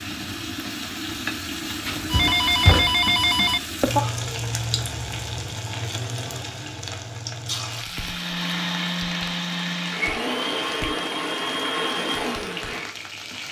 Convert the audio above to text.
(no speech)